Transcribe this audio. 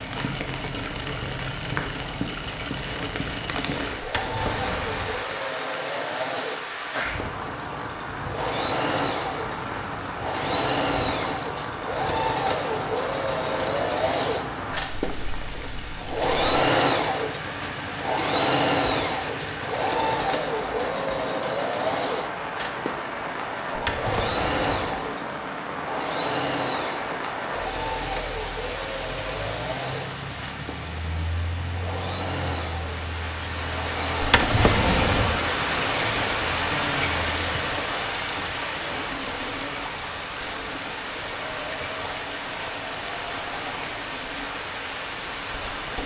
(no speech)